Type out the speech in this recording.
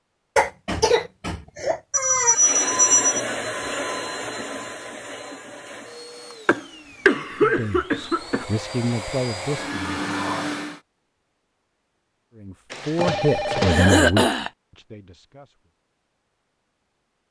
Risking the play of this game, 4 hits within a week, which they discuss with